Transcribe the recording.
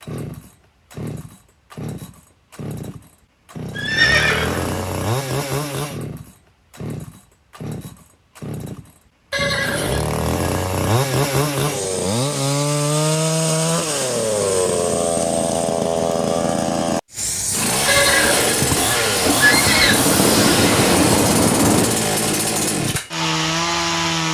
(no speech)